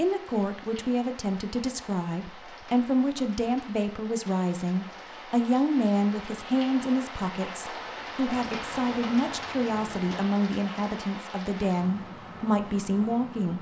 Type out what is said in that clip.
In the court which we have attempted to describe, and from which a damp vapor was rising, a young man with his hands in his pockets, who had excited much curiosity among the inhabitants of the den, might be seen walking.